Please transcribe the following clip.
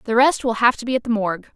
The rest will have to be at the morgue.